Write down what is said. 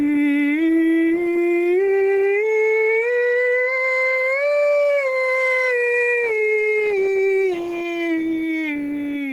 (no speech)